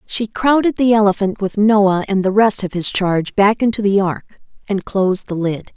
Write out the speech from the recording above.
She crowded the elephant with Noah and the rest of his charge back into the ark and closed the lid.